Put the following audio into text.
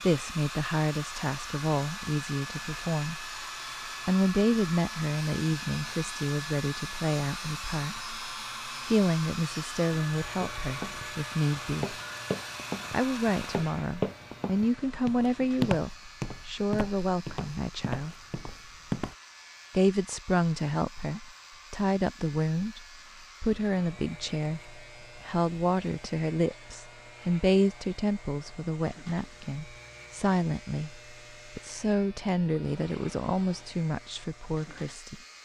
This made the hardest task of all easier to perform, and when David met her in the evening, Christie was ready to play out her part, feeling that Mrs. Sterling would help her if need be. "I will write tomorrow, and you can come whenever you will, sure of a welcome, my child." David sprung to help her, tied up the wound, put her in a big chair, held water to her lips, and bathed her temples with a wet napkin, silently, but so tenderly that it was almost too much for poor Christie.